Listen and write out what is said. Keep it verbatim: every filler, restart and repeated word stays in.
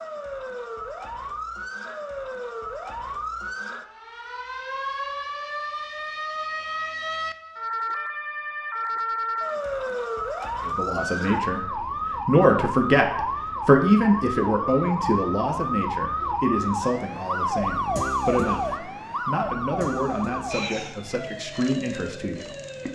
The laws of nature, nor to forget, for even if it were owing to the laws of nature, it is insulting all the same. But enough. Not another word on that subject of such extreme interest to you.